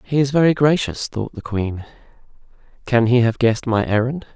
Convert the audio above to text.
"He is very gracious," thought the queen. "Can he have guessed my errand?